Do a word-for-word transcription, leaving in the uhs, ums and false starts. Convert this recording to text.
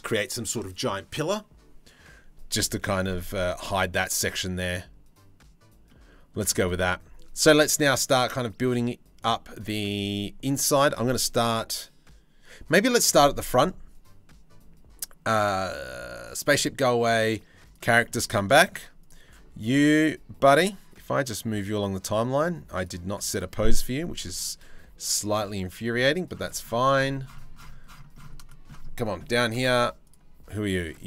create some sort of giant pillar just to kind of uh, hide that section there. Let's go with that. So let's now start kind of building up the inside. I'm going to start, maybe let's start at the front. Uh, spaceship go away, characters come back. You, buddy, if I just move you along the timeline, I did not set a pose for you, which is slightly infuriating, but that's fine. Come on, down here. Who are you?